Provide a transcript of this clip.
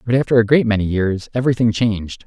But after a great many years, everything changed.